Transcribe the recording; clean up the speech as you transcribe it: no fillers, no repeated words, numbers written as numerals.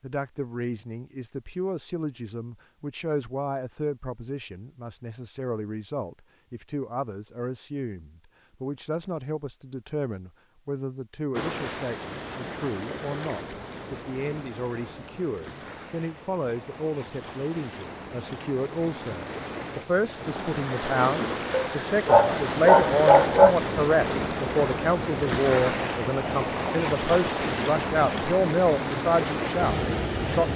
deductive reasoning is the pure syllogism which shows why a third proposition must necessarily result if two others are assumed, but which does not help us to determine whether the two initial statements are true or not. If the end is already secured, then it follows that all the steps leading to it are secured also. The first was putting the town, the second was later on somewhat harassed before the councils of war was unaccomplished. Then the post rushed out pell-mell at the sergeant's shout, shot